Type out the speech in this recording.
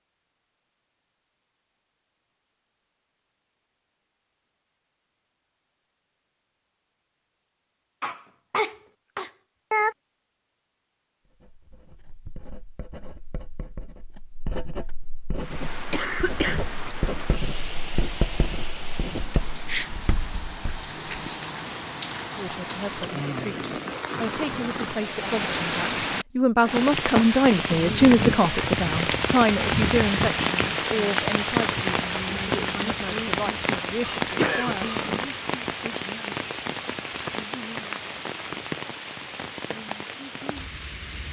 I'll take your little place at Brotherton back. You and Basil must come and dine with me as soon as the carpets are down. Time if you fear infection, or of any private reasons into which you have no right to wish to inquire.